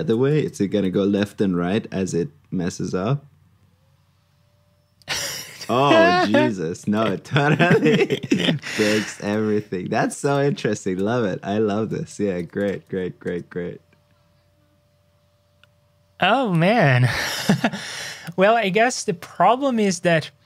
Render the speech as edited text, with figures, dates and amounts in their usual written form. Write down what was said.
the way? Is it going to go left and right as it messes up? Oh, Jesus. No, it totally breaks everything. That's so interesting. Love it. I love this. Yeah, great. Oh, man. Well, I guess the problem is that